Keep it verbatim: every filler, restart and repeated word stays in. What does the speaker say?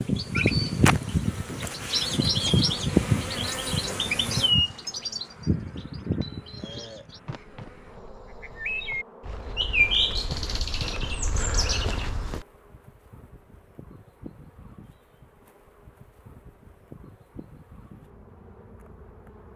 (no speech)